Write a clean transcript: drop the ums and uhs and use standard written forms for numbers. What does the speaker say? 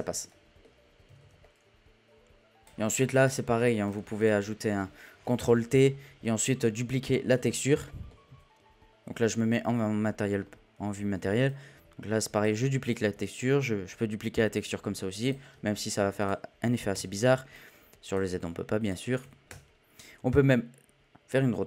passe. Et ensuite là c'est pareil, hein, vous pouvez ajouter un CTRL T et ensuite dupliquer la texture. Donc là je me mets en vue matérielle. Donc là c'est pareil, je duplique la texture, je peux dupliquer la texture comme ça aussi, même si ça va faire un effet assez bizarre. Sur les Z on peut pas bien sûr. On peut même faire une rotation.